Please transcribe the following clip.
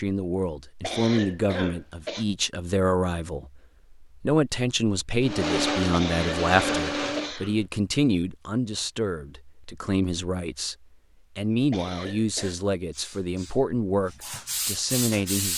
in the world, informing the government of each of their arrival. No attention was paid to this beyond that of laughter, but he had continued, undisturbed, to claim his rights, and meanwhile used his legates for the important work disseminating his